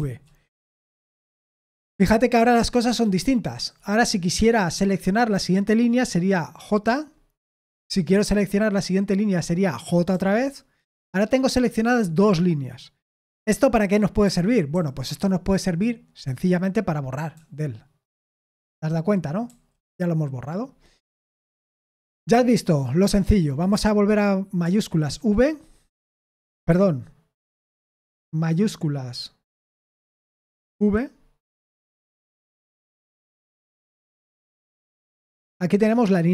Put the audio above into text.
Fíjate que ahora las cosas son distintas. Ahora si quisiera seleccionar la siguiente línea sería J. Si quiero seleccionar la siguiente línea sería J otra vez. Ahora tengo seleccionadas dos líneas. ¿Esto para qué nos puede servir? Bueno, pues esto nos puede servir sencillamente para borrar del. ¿Te has dado cuenta, no? Ya lo hemos borrado. Ya has visto lo sencillo. Vamos a volver a mayúsculas V. Perdón. Mayúsculas V. Aquí tenemos la línea